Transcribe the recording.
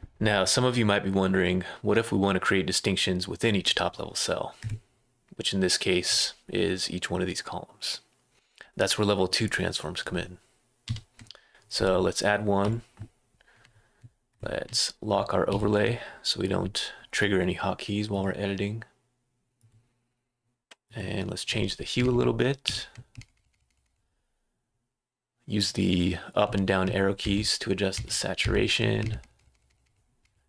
Now, some of you might be wondering, what if we want to create distinctions within each top-level cell, which in this case is each one of these columns? That's where level 2 transforms come in. So let's add one. Let's lock our overlay so we don't trigger any hotkeys while we're editing. And let's change the hue a little bit. Use the up and down arrow keys to adjust the saturation